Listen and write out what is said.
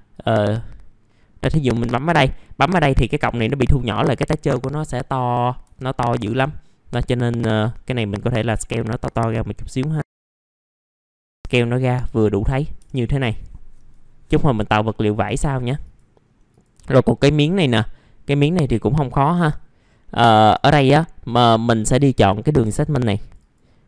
thí dụ mình bấm ở đây thì cái cọng này nó bị thu nhỏ là cái texture của nó sẽ to dữ lắm. Đó, cho nên cái này mình có thể là scale nó to ra một chút xíu ha. Scale nó ra vừa đủ thấy như thế này. Chút hồi mình tạo vật liệu vải sau nhé. Rồi còn cái miếng này nè, cái miếng này thì cũng không khó ha. Ở đây á mà mình sẽ đi chọn cái đường segment này.